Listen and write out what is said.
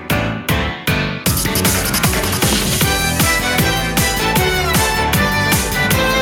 (no speech)